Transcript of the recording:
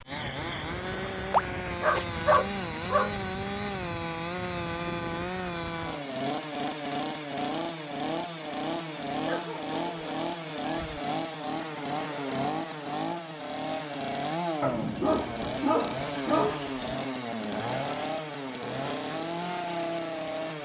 (no speech)